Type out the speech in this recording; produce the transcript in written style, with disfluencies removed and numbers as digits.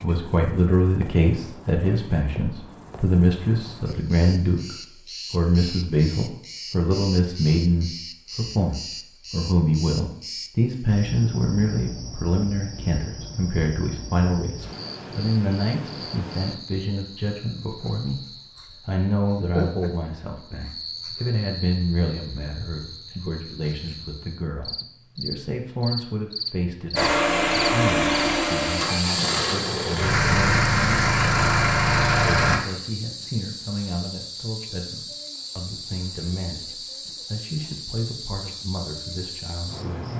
It was quite literally the case that his passions for the mistress of the Grand Duke, for Mrs. Basil, for little Miss Maiden, for Florence, or whom he will, these passions were merely preliminary canters compared to his final race. But in the night, with that vision of judgment before me, I know that I hold myself back. If it had been merely a matter of Edward's relations with the girl, dare say Florence would have faced it because he had seen her coming out of that filled bedroom. Of the thing demanded that she should play the part of mother for this child who had